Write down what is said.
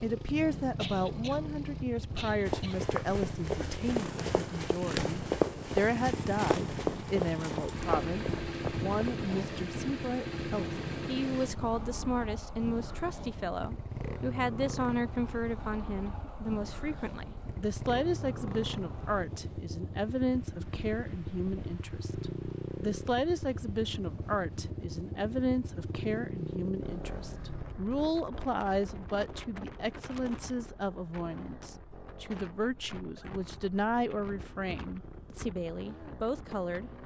It appears that about 100 years prior to Mr. Ellis's attaining of his majority, there had died, in a remote province, one Mr. Sebright Ellison. He who was called the smartest and most trusty fellow, who had this honor conferred upon him the most frequently. The slightest exhibition of art is an evidence of care and human interest. The slightest exhibition of art is an evidence of care and human interest. Rule applies but to the excellences of avoidance, to the virtues which deny or refrain. See Bailey, both colored,